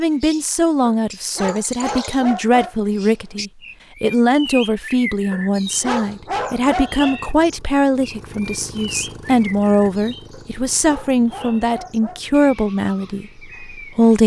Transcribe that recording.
Having been so long out of service, it had become dreadfully rickety. It leant over feebly on one side. It had become quite paralytic from disuse, and moreover, it was suffering from that incurable malady, old